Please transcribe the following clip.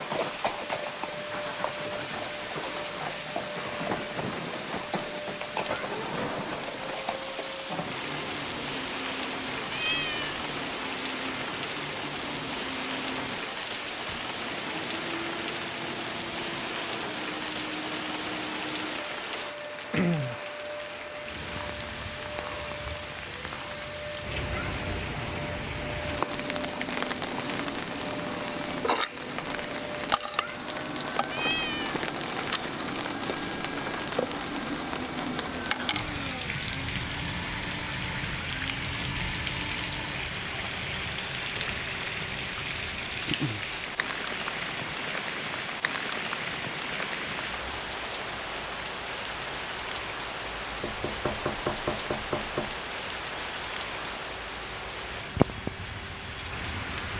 (no speech)